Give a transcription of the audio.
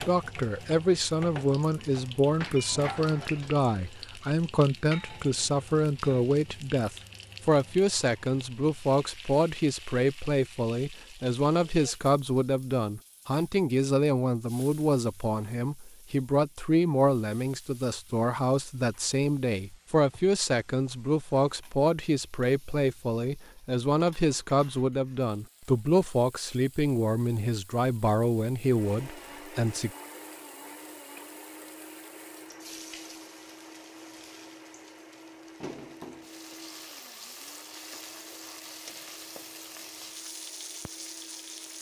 Doctor, every son of woman is born to suffer and to die. I am content to suffer and to await death. For a few seconds, Blue Fox pawed his prey playfully, as one of his cubs would have done. Hunting easily, and when the mood was upon him, he brought 3 more lemmings to the storehouse that same day. For a few seconds, Blue Fox pawed his prey playfully, as one of his cubs would have done. To Blue Fox, sleeping warm in his dry burrow when he would, and